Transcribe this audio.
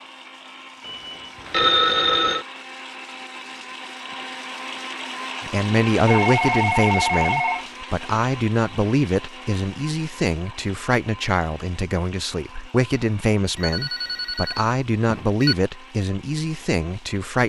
And many other wicked and famous men, but I do not believe it is an easy thing to frighten a child into going to sleep. Wicked and famous men, but I do not believe it is an easy thing to frighten